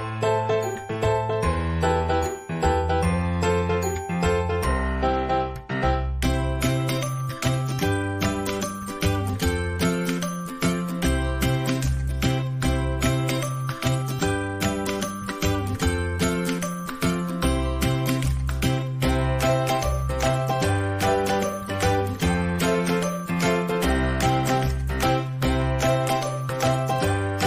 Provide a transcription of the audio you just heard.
(no speech)